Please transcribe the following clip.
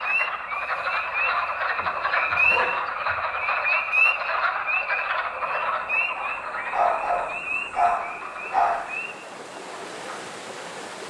(no speech)